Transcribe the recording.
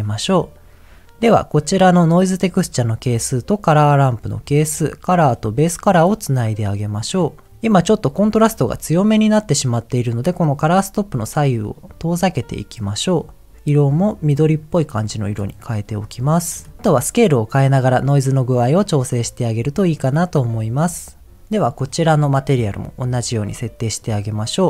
ましょう。では、こちらのノイズテクスチャの係数とカラーランプの係数、カラーとベースカラーをつないであげましょう。今ちょっとコントラストが強めになってしまっているので、このカラーストップの左右を遠ざけていきましょう。色も緑っぽい感じの色に変えておきます。あとはスケールを変えながらノイズの具合を調整してあげるといいかなと思います。ではこちらのマテリアルも同じように設定してあげましょ